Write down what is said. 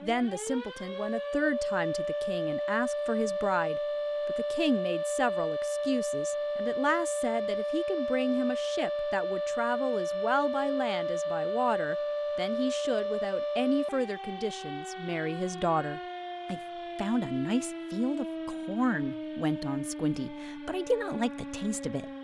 Then the simpleton went a third time to the king and asked for his bride. But the king made several excuses, and at last said that if he could bring him a ship that would travel as well by land as by water, then he should, without any further conditions, marry his daughter. "I found a nice field of corn," went on Squinty, "but I did not like the taste of it.